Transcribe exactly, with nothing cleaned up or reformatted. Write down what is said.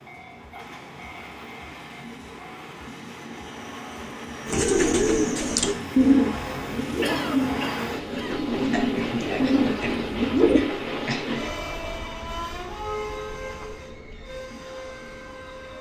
(no speech)